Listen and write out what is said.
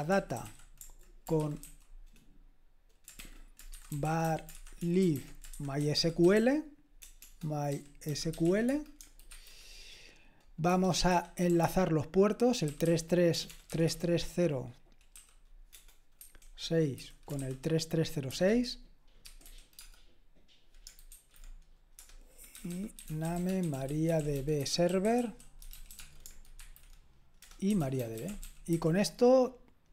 data con var lib MySQL. Vamos a enlazar los puertos, el 33306 con el 3306 y name MariaDB server y MariaDB. Y con esto